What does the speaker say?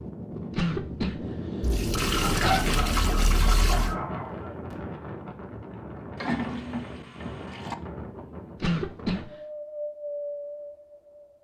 (no speech)